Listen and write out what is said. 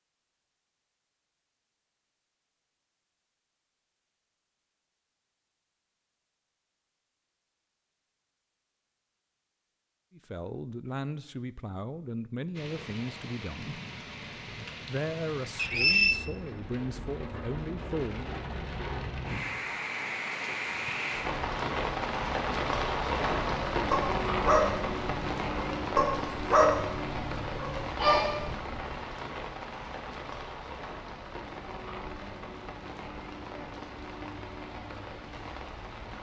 Felled, land to be ploughed, and many other things to be done. There a stony soil brings forth only thorn.